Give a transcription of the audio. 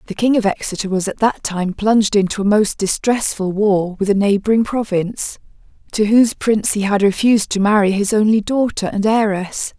The King of Exeter was at that time plunged into a most distressful war with a neighbouring province, to whose prince he had refused to marry his only daughter and heiress.